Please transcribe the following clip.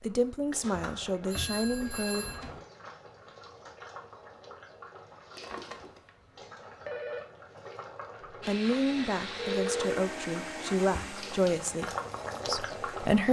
The dimpling smile showed the shining pearl. And leaning back against her oak tree, she laughed joyously. And her